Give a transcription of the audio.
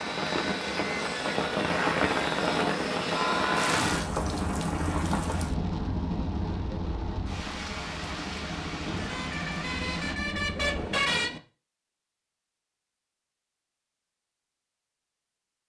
(no speech)